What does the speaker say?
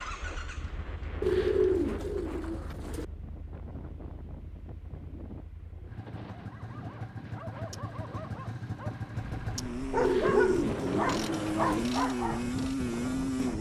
(no speech)